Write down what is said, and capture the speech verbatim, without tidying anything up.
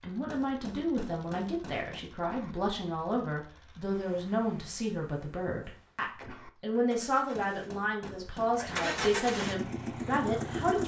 "And what am I to do with them when I get there?" she cried, blushing all over, though there was no one to see her but the bird. And when they saw the rabbit lying with his paws tied, they said to him, "Rabbit, how did